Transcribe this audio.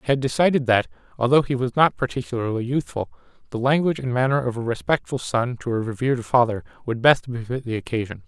had decided that, although he was not particularly youthful, the language and manner of a respectful son to a revered father would best befit the occasion.